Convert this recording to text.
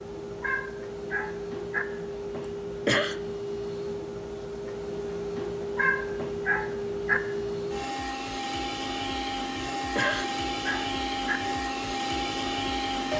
(no speech)